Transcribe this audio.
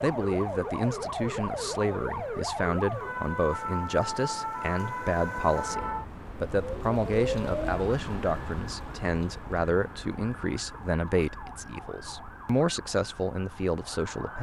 They believe that the institution of slavery is founded on both injustice and bad policy, but that the promulgation of abolition doctrines tends rather to increase than abate its evils. More successful in the field of social opinion,